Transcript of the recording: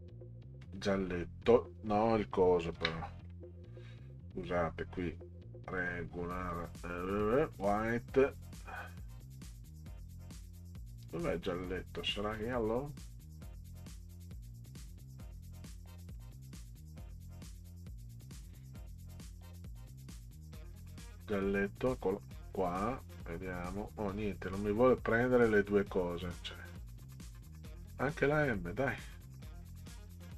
gialletto, no, il coso però, scusate, qui regular, white, dov'è il gialletto? Sarà yellow? Gialletto, eccolo qua, vediamo. Oh, niente, non mi vuole prendere le due cose, cioè. Anche la M, dai.